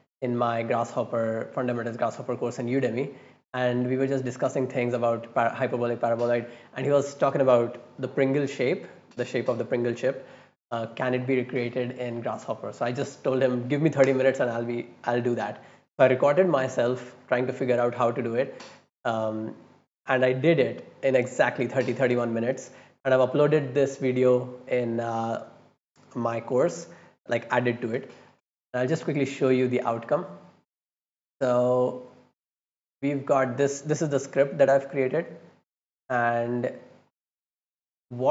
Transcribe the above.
in my Grasshopper Fundamentals Grasshopper course in Udemy, and we were just discussing things about hyperbolic, paraboloid, and he was talking about the Pringle shape, the shape of the Pringle chip. Can it be recreated in Grasshopper? So I just told him, give me 30 minutes and I'll do that. So I recorded myself trying to figure out how to do it, and I did it in exactly 31 minutes, and I've uploaded this video in my course, like added to it. I'll just quickly show you the outcome. So we've got this is the script that I've created, and